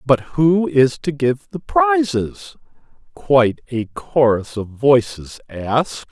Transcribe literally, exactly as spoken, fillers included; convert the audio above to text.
But who is to give the prizes?" quite a chorus of voices asked.